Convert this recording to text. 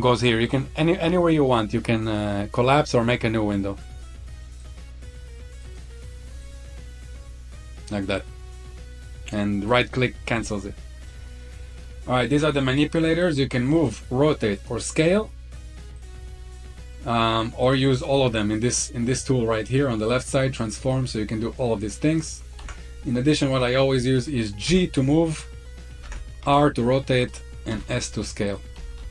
goes here. You can anywhere you want. You can collapse or make a new window like that, and right click cancels it. Alright, these are the manipulators. You can move, rotate, or scale, or use all of them in this tool right here on the left side, transform, so you can do all of these things. In addition, what I always use is G to move, R to rotate, and S to scale.